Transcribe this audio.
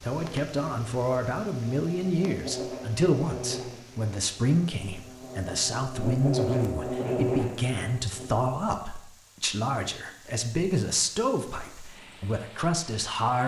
So it kept on for about 1,000,000 years, until once, when the spring came and the south winds blew, it began to thaw up, much larger, as big as a stovepipe, with a crust as hard